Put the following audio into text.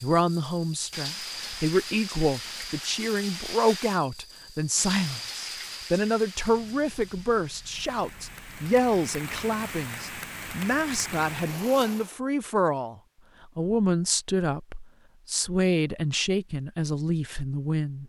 Drum home stretch. They were equal. The cheering broke out. Then silence. Then another terrific burst. Shouts, yells, and clappings. Mascot had won the free-for-all. A woman stood up, swayed and shaken as a leaf in the wind.